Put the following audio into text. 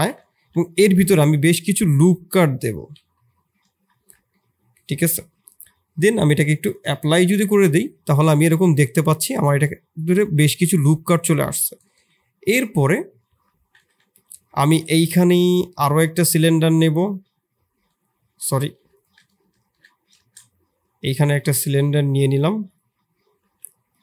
হ্যাঁ, এবং এর ভিতরে আমি বেশ কিছু লুপ কাট দেব, ঠিক আছে। দেন আমি এটাকে একটু অ্যাপ্লাই যদি করে দিই তাহলে আমি এরকম দেখতে পাচ্ছি আমার এটাকে ধরে বেশ কিছু লুপ কাট চলে আসছে। এরপরে আমি এইখানে আরও একটা সিলিন্ডার নেব, সরি এইখানে একটা সিলিন্ডার নিয়ে নিলাম।